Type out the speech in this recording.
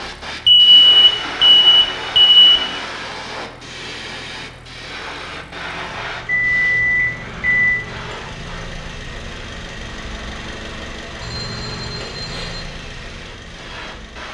(no speech)